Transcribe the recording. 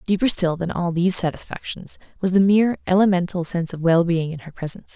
Deeper still than all these satisfactions was the mere elemental sense of well-being in her presence.